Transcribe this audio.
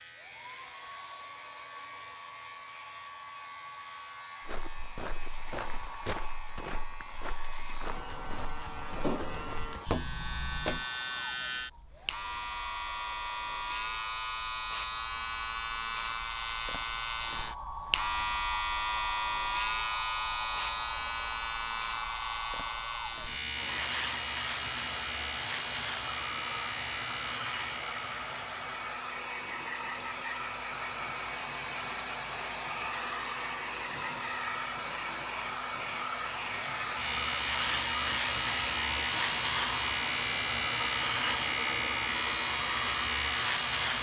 (no speech)